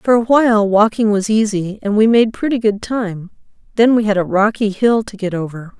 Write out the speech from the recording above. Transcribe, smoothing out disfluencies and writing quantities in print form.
For a while, walking was easy, and we made pretty good time. Then we had a rocky hill to get over.